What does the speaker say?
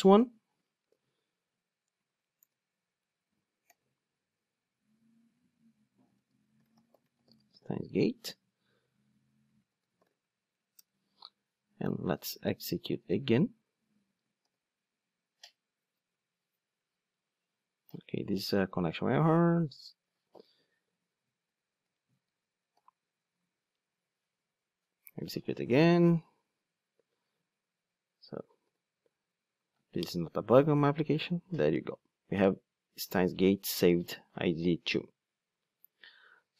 one. Times gate. And let's execute again. Okay, this is a connection error. Execute again. So this is not a bug on my application. There you go. We have Steins Gate saved ID2.